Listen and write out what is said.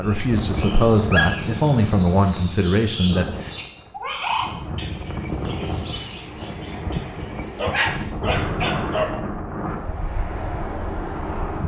refuse to suppose that, if only from the one consideration that